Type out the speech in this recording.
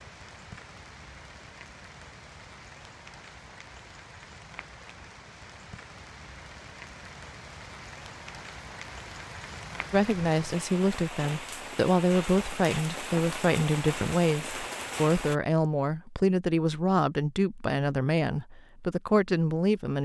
Recognized as he looked at them that while they were both frightened, they were frightened in different ways. Forth, or Aylmore, pleaded that he was robbed and duped by another man, but the court didn't believe him, and